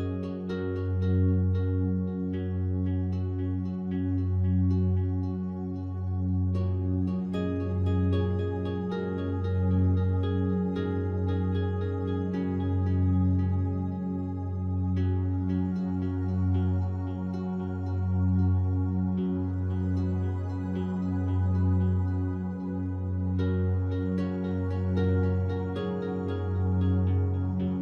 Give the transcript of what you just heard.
(no speech)